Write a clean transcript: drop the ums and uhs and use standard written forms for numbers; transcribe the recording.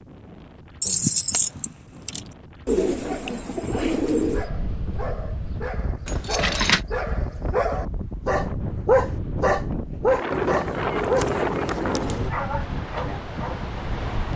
(no speech)